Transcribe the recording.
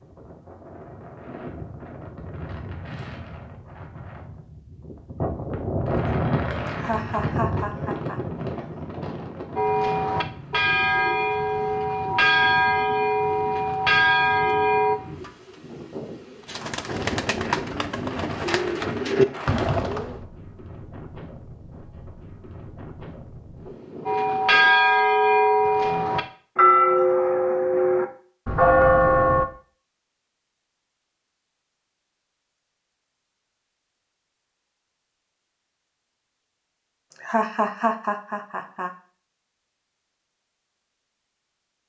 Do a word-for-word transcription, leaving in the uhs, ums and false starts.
Ha ha ha ha ha ha ha.